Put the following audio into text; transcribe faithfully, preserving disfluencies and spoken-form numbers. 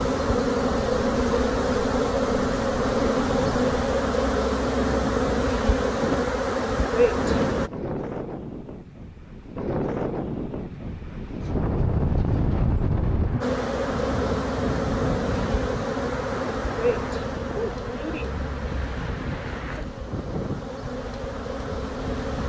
(no speech)